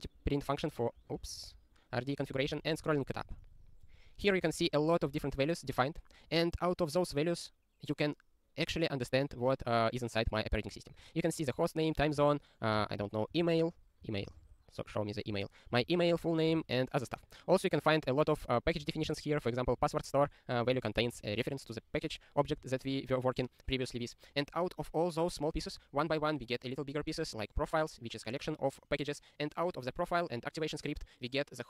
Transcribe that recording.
print function for RD configuration and scrolling it up. Here you can see a lot of different values defined, and out of those values you can actually understand what is inside my operating system. You can see the host name, time zone, I don't know, email, so show me the email, my email, full name, and other stuff. Also, you can find a lot of package definitions here. For example, password store value contains a reference to the package object that we were working previously with. And out of all those small pieces, one by one, we get a little bigger pieces like profiles, which is collection of packages. And out of the profile and activation script, we get the